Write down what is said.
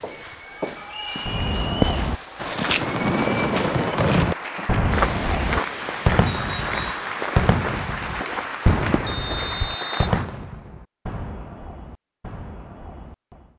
(no speech)